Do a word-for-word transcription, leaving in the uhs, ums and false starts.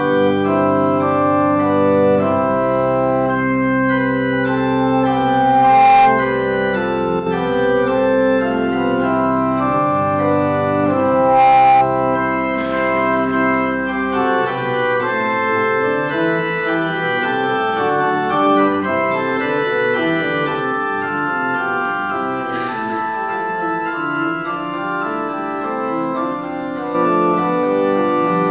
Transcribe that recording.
(no speech)